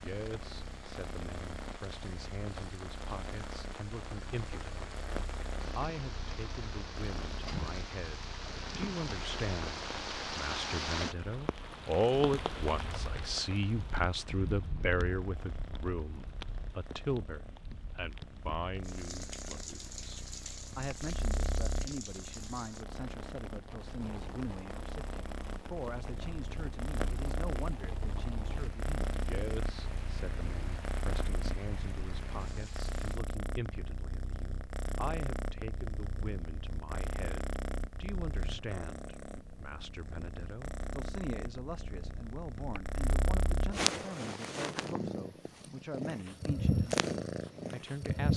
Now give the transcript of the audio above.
"Yes," said the man, thrusting his hands into his pockets and looking impudent. "I have taken the wind to my head. Do you understand, Master Benedetto? All at once I see you pass through the barrier with a groom, a tilbury, and fine new clothes." I have mentioned this lest anybody should mind what Sancho said about Dulcinea's winnowing or sifting, for as they changed her to me, it is no wonder if they changed her to him. "Yes," said the man, thrusting his hands into his pockets and looking impudently at the youth. "I have taken the whim into my head. Do you understand, Master Benedetto? Dulcinea is illustrious and well-born, and of one of the gentle families of El Toboso, which are many, ancient and old." I turned to ask